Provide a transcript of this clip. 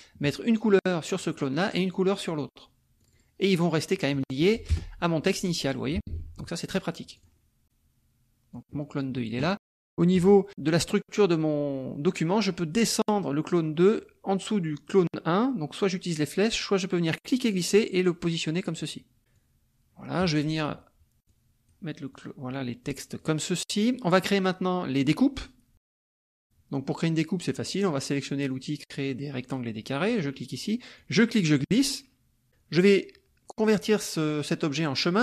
mettre une couleur sur ce clone-là et une couleur sur l'autre. Et ils vont rester quand même liés à mon texte initial, vous voyez. Donc ça, c'est très pratique. Donc mon clone 2, il est là. Au niveau de la structure de mon document, je peux descendre le clone 2 en dessous du clone 1. Donc soit j'utilise les flèches, soit je peux venir cliquer, glisser et le positionner comme ceci. Voilà, je vais venir mettre voilà, les textes comme ceci. On va créer maintenant les découpes. Donc pour créer une découpe, c'est facile. On va sélectionner l'outil créer des rectangles et des carrés. Je clique ici. Je clique, je glisse. Je vais convertir cet objet en chemin.